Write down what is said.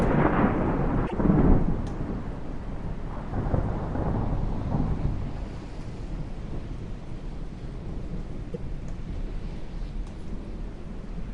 (no speech)